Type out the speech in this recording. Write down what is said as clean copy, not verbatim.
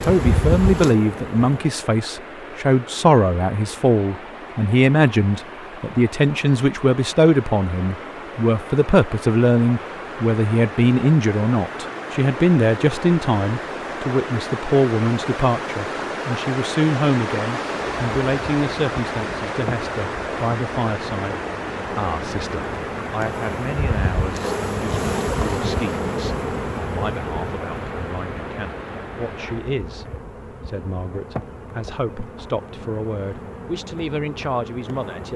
Toby firmly believed that the monkey's face showed sorrow at his fall, and he imagined that the attentions which were bestowed upon him were for the purpose of learning whether he had been injured or not. She had been there just in time to witness the poor woman's departure, and she was soon home again and relating the circumstances to Hester by the fireside. "Ah, sister, I have had many an hour's amusement of your schemes on my behalf about Caroline Buchanan." "What she is," said Margaret, as Hope stopped for a word. "Wish to leave her in charge of his mother till